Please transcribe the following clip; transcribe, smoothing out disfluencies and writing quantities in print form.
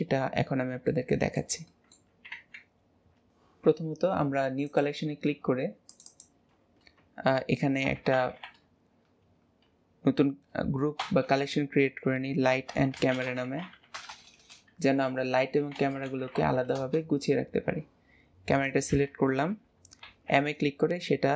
সেটা এখন আমি আপনাদেরকে দেখাচ্ছি। প্রথমত আমরা নিউ কালেকশনে ক্লিক করে এখানে একটা নতুন গ্রুপ বা কালেকশন ক্রিয়েট করে নিই লাইট অ্যান্ড ক্যামেরা নামে, যেন আমরা লাইট এবং ক্যামেরাগুলোকে আলাদাভাবে গুছিয়ে রাখতে পারি। ক্যামেরাটা সিলেক্ট করলাম, এমএ ক্লিক করে সেটা